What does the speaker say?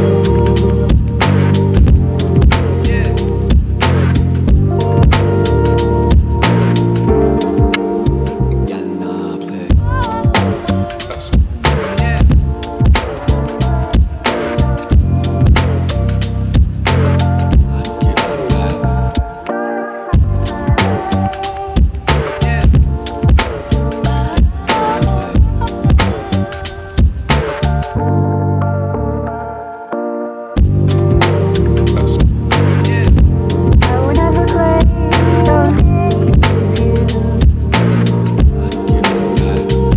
(no speech)